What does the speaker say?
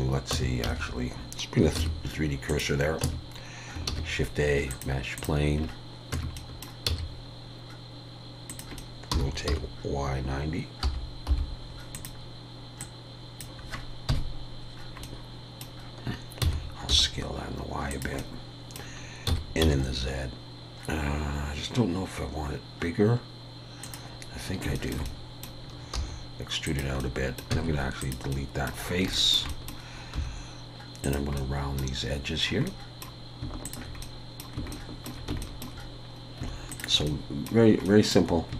Let's see, actually, let's bring the 3D cursor there. Shift A, mesh plane. Rotate Y 90. I'll scale that in the Y a bit. And in the Z. I just don't know if I want it bigger. I think I do. Extrude it out a bit. And I'm going to actually delete that face. And I'm going to round these edges here. So very, very simple.